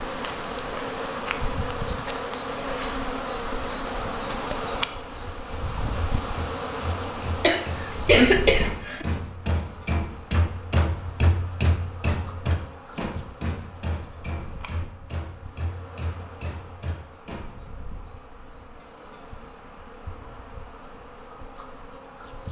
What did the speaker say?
(no speech)